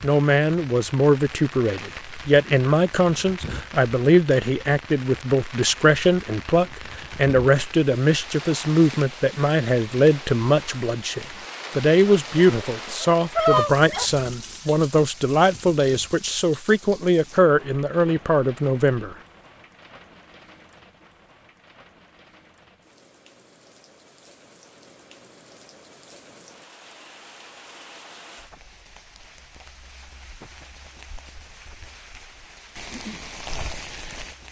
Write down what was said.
No man was more vituperated. Yet in my conscience I believe that he acted with both discretion and pluck, and arrested a mischievous movement that might have led to much bloodshed. The day was beautiful, soft, with a bright sun, one of those delightful days which so frequently occur in the early part of November.